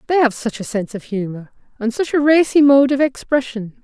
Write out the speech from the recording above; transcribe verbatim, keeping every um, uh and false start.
They have such a sense of humour, and such a racy mode of expression.